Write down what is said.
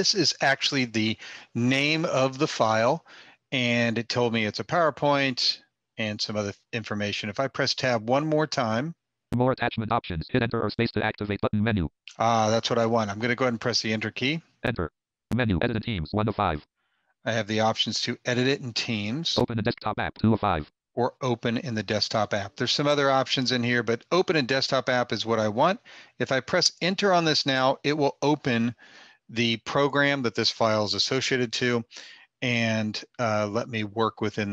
This is actually the name of the file, and it told me it's a PowerPoint and some other information. If I press tab one more time. More attachment options. Hit enter or space to activate button menu. That's what I want. I'm going to go ahead and press the enter key. Enter. Menu. Edit in Teams 1 of 5. I have the options to edit it in Teams. Open a desktop app 2 of 5. Or open in the desktop app. There's some other options in here, but open in desktop app is what I want. If I press enter on this now, it will open the program that this file is associated to and let me work within